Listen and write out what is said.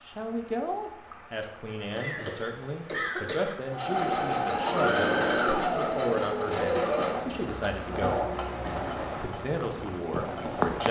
Shall we go? Asked Queen Anne uncertainly, but just then she received a sharp forward on her head, so she decided to go. The sandals he wore were